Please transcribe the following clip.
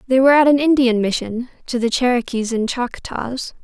They were at an Indian mission to the Cherokees and Choctaws.